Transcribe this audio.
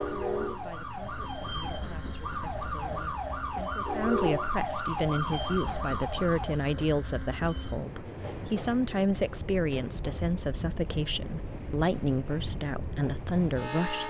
surrounded by the comforts of middle-class respectability, and profoundly oppressed even in his youth by the Puritan ideals of the household, he sometimes experienced a sense of suffocation. Lightning burst out and the thunder rushed